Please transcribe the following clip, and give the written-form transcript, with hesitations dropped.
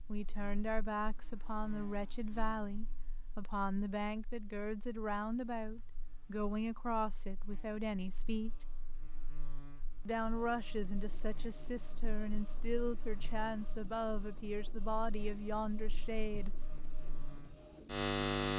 We turned our backs upon the wretched valley, upon the bank that girds it round about, going across it without any speech. Down rushes into such a cistern, and still perchance above appears the body of yonder shade.